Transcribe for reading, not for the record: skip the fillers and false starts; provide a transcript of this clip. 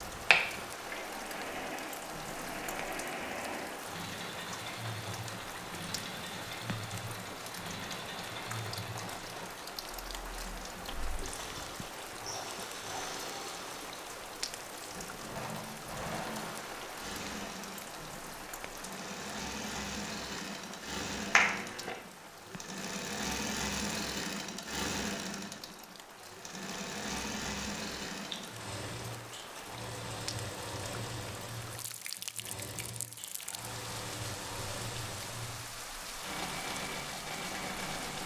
(no speech)